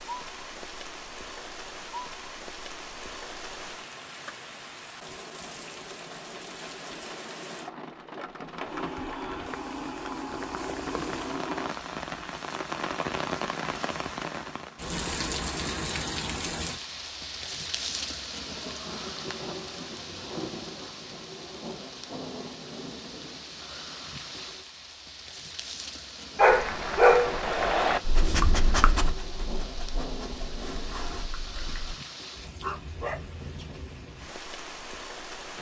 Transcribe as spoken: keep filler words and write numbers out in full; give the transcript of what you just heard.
(no speech)